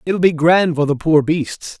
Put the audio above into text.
It'll be grand for the poor beasts.